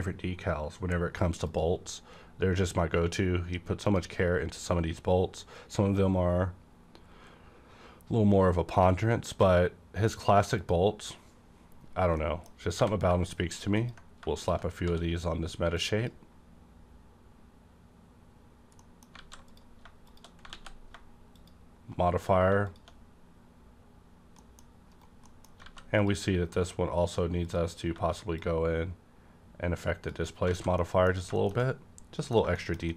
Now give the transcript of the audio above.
different decals whenever it comes to bolts. They're just my go-to. He put so much care into some of these bolts. Some of them are a little more of a ponderance, but his classic bolts, I don't know, just something about him speaks to me. We'll slap a few of these on this Metashape. Modifier. And we see that this one also needs us to possibly go in and affect the displace modifier just a little bit. Just a little extra detail.